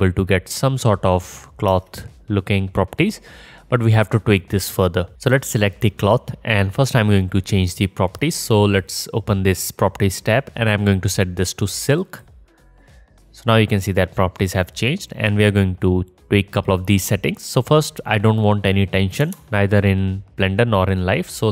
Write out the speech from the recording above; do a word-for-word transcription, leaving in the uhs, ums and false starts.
able to get some sort of cloth looking properties, but we have to tweak this further. So let's select the cloth, and first I'm going to change the properties. So let's open this properties tab, and I'm going to set this to silk. So now you can see that properties have changed, and we are going to tweak a couple of these settings. So first, I don't want any tension, neither in Blender nor in Live. So